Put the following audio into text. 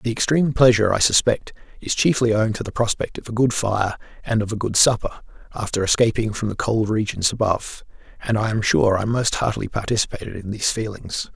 The extreme pleasure, I suspect, is chiefly owing to the prospect of a good fire and of a good supper, after escaping from the cold regions above, and I am sure I most heartily participated in these feelings.